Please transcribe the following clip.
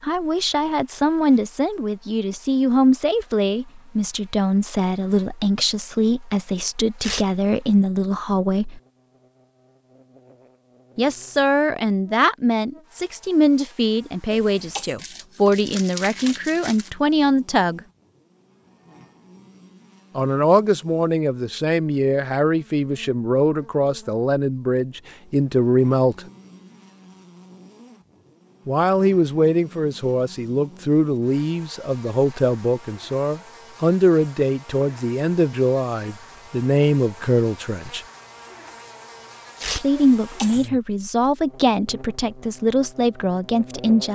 "I wish I had some one to send with you to see you home safely," Mr. Doane said a little anxiously as they stood together in the little hallway. "Yes, sir, and that meant 60 men to feed and pay wages to, 40 in the wrecking crew and 20 on the tug." On an August morning of the same year, Harry Feversham rowed across the Lennon Bridge into Remelton. While he was waiting for his horse, he looked through the leaves of the hotel book and saw under a date towards the end of July the name of Colonel Trench. The pleading look made her resolve again to protect this little slave girl against injustice.